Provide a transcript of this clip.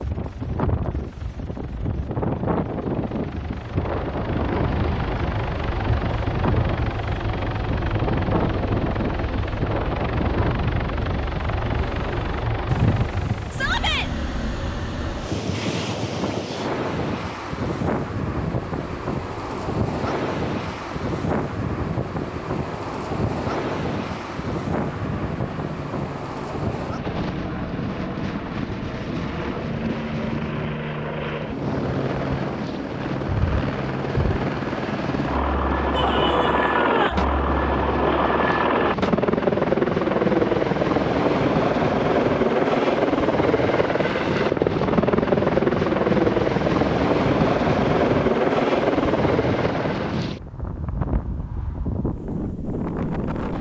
(no speech)